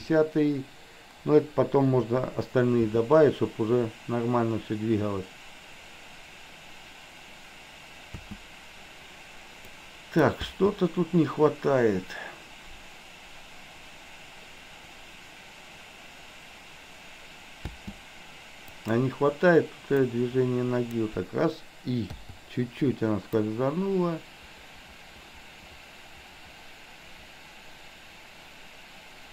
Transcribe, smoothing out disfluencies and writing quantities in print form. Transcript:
10-й. Но это потом можно остальные добавить, чтобы уже нормально все двигалось. Так, что-то тут не хватает. А не хватает движение ноги. Вот так раз и чуть-чуть она скользанула.